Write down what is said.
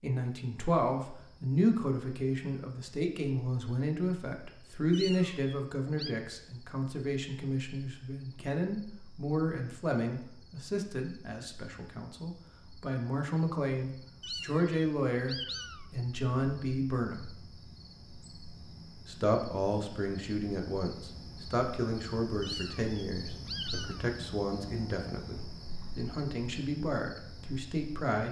In 1912, a new codification of the state game laws went into effect through the initiative of Governor Dix, and Conservation Commissioners Van Kennan, Moore, and Fleming, assisted as special counsel by Marshall McLean, George A. Lawyer, and John B. Burnham. Stop all spring shooting at once. Stop killing shorebirds for 10 years, and protect swans indefinitely. Then hunting should be barred through state pride